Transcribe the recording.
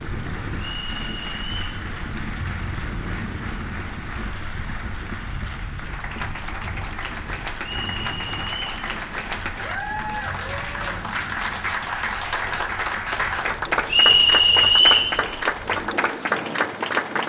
(no speech)